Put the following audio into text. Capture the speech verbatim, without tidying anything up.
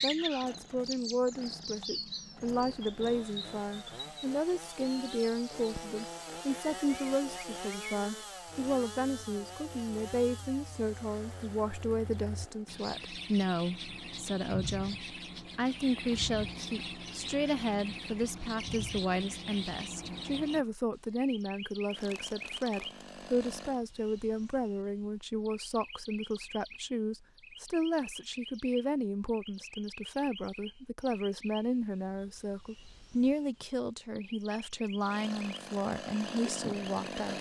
Then the lads brought in wood and split it, and lighted a blazing fire, and others skinned the deer and quartered them, and set them to roast before the fire, and while the venison was cooking they bathed in the snow torrent and washed away the dust and sweat. No, said Ojo. I think we shall keep straight ahead, for this path is the widest and best. She had never thought that any man could love her except Fred, who had espoused her with the umbrella ring when she wore socks and little strapped shoes, still less that she could be of any importance to Mister Fairbrother, the cleverest man in her narrow circle. Nearly killed her, he left her lying on the floor and hastily walked out of